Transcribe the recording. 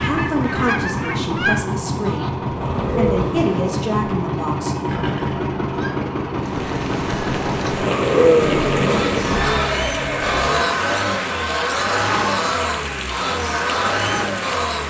Half unconsciously she pressed the screen, and a hideous jack-in-the-box